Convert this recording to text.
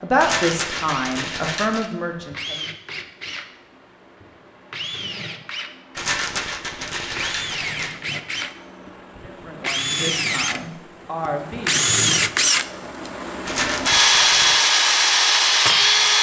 About this time, a firm of merchants had... different ones this time. RV.